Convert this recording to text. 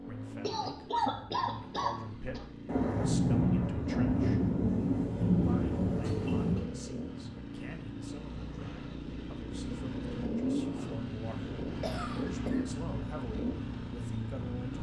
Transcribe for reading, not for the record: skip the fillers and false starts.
Ring fed lake, cauldron pit, spilling into a trench. Mine seals, canyons, some of them dry, others filled with trenches flowing water. Which slow heavily with the guttural